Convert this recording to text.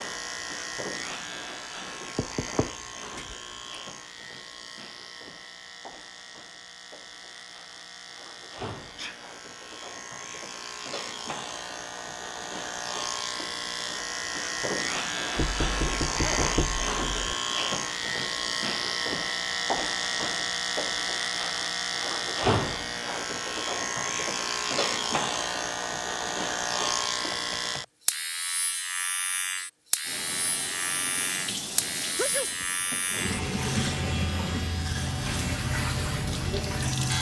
(no speech)